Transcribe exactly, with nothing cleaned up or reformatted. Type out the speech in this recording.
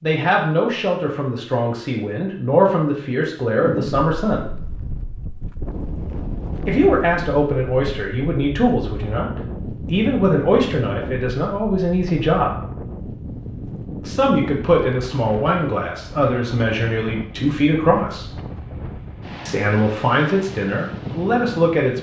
They have no shelter from the strong sea wind, nor from the fierce glare of the summer sun. If you were asked to open an oyster, you would need tools, would you not? Even with an oyster knife, it is not always an easy job. Some you could put in a small wine glass, others measure nearly two feet across. This animal finds its dinner. Let us look at its